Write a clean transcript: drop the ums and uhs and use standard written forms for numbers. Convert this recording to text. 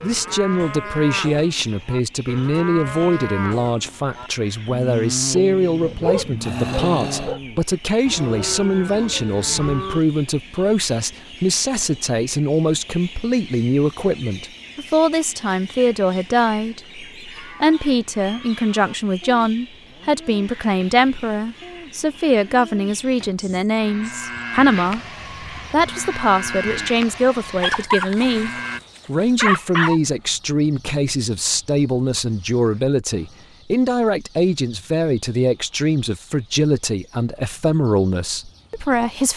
This general depreciation appears to be nearly avoided in large factories where there is serial replacement of the parts, but occasionally some invention or some improvement of process necessitates an almost completely new equipment. Before this time Theodore had died, and Peter, in conjunction with John, had been proclaimed emperor, Sophia governing as regent in their names. Panama. That was the password which James Gilverthwaite had given me. Ranging from these extreme cases of stableness and durability, indirect agents vary to the extremes of fragility and ephemeralness. Emperor, his